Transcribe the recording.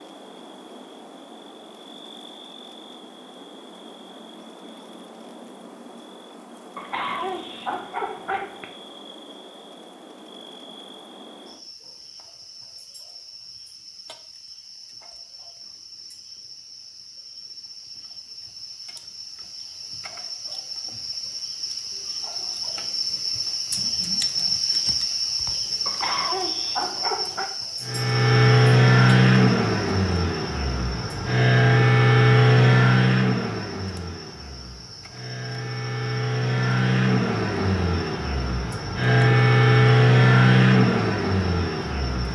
(no speech)